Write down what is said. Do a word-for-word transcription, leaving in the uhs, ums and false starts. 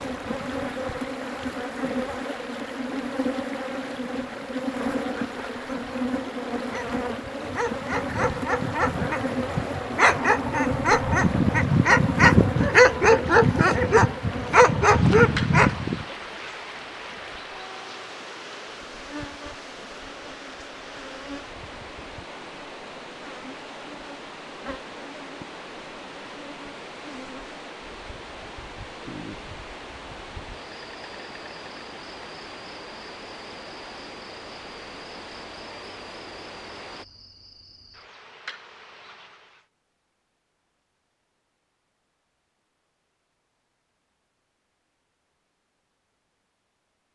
(no speech)